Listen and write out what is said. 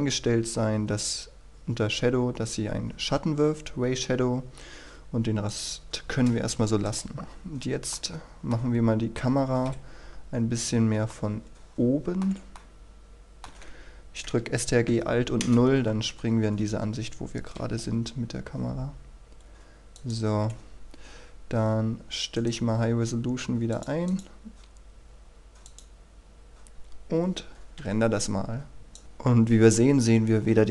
eingestellt sein, dass unter Shadow, dass sie einen Schatten wirft, Ray Shadow, und den Rest können wir erstmal so lassen. Und jetzt machen wir mal die Kamera ein bisschen mehr von oben. Ich drücke STRG Alt und 0, dann springen wir in diese Ansicht, wo wir gerade sind mit der Kamera. So, dann stelle ich mal High Resolution wieder ein und render das mal. Und wie wir sehen wir weder